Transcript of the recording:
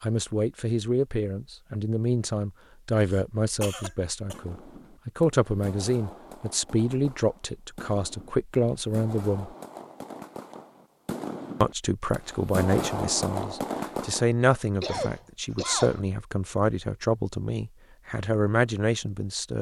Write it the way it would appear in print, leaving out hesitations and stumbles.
I must wait for his reappearance, and in the meantime divert myself as best I could. I caught up a magazine, but speedily dropped it to cast a quick glance around the room. Much too practical by nature, Miss Saunders, to say nothing of the fact that she would certainly have confided her trouble to me, had her imagination been stirred.